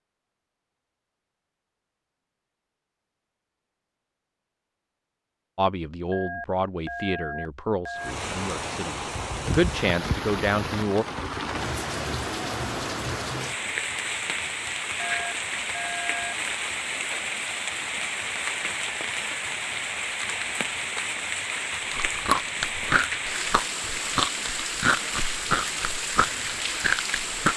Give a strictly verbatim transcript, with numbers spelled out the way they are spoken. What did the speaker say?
Lobby of the old Broadway Theater near Pearl Street, New York City. A good chance to go down to New Orleans.